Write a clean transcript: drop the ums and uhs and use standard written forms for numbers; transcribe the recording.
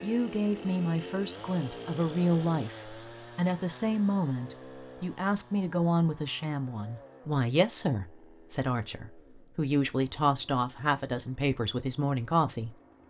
You gave me my first glimpse of a real life, and at the same moment you asked me to go on with a sham one." "Why, yes, sir," said Archer, who usually tossed off half a dozen papers with his morning coffee.